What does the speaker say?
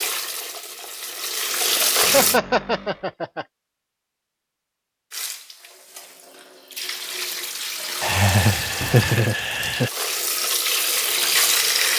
(no speech)